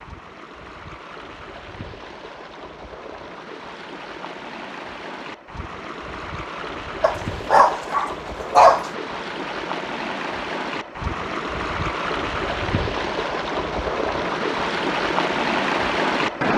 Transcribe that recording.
(no speech)